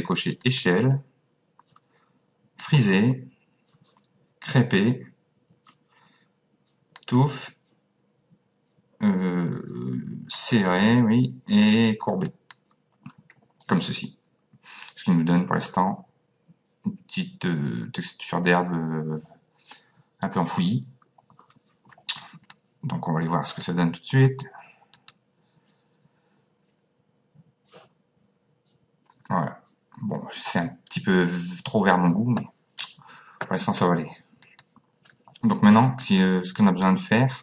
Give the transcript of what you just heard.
cocher échelle, frisé, crêpé, touffe, serré, oui, et courbé. Comme ceci. Ce qui nous donne pour l'instant une petite texture d'herbe un peu enfouie. Donc on va aller voir ce que ça donne tout de suite. Voilà. Bon, c'est un petit peu trop vers mon goût, mais pour l'instant ça va aller. Donc maintenant, ce qu'on a besoin de faire,